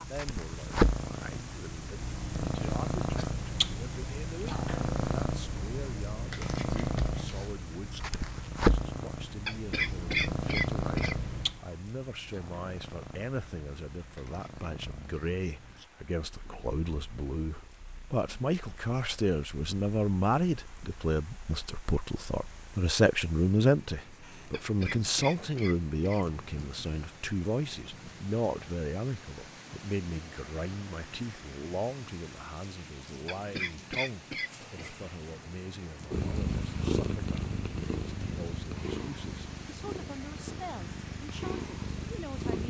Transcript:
Then we'll hide a little bit. Start with transitioning and bringing in the wind. That square yard of good, solid woodscape just works to me as if it were being photorealised. I'd never strain my eyes for anything as I did for that patch of grey against a cloudless blue. But Michael Carstairs was never married, declared Mr. Portlethorpe. The reception room was empty, but from the consulting room beyond came the sound of two voices, not very amicable. It made me grind my teeth and long to get the hands of his lying tongue when I thought of what Maisie and my mother used to suffocate as he indulged their excuses. Sort of under a spell, enchanted. You know what I mean.